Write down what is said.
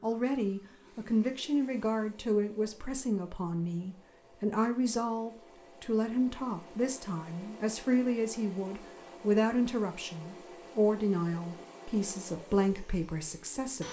Already a conviction in regard to it was pressing upon me, and I resolved to let him talk, this time, as freely as he would, without interruption or denial. Pieces of blank paper successively